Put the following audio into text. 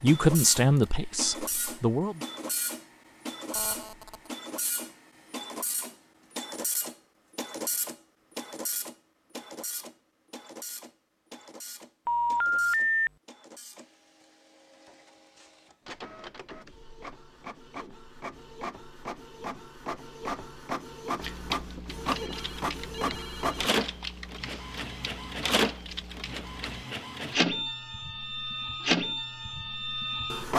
You couldn't stand the pace. The world...